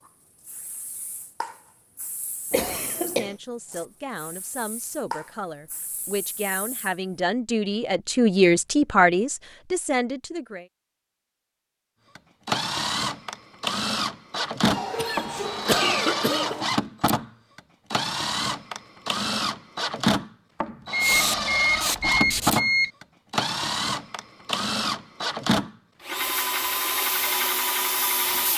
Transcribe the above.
Substantial silk gown of some sober color, which gown, having done duty at 2 years' tea parties, descended to the grave.